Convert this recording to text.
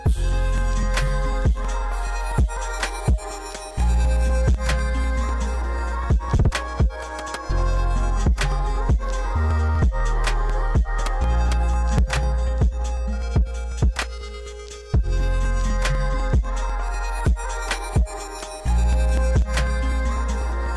(no speech)